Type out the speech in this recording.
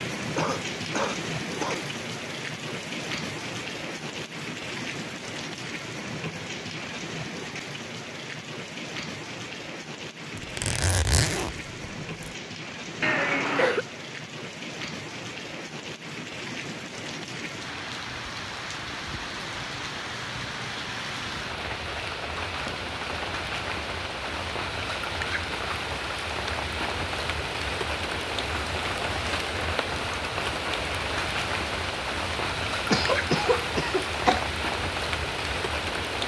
(no speech)